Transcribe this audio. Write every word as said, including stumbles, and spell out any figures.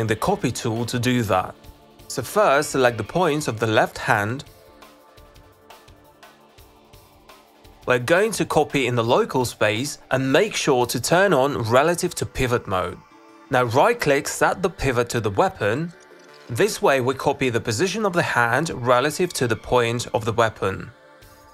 the copy tool to do that. So first, select the points of the left hand. We're going to copy in the local space and make sure to turn on relative to pivot mode. Now right-click, set the pivot to the weapon. This way we copy the position of the hand relative to the point of the weapon.